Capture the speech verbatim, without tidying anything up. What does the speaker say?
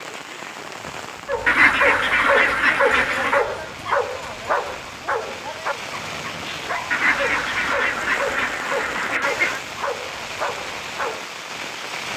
(no speech)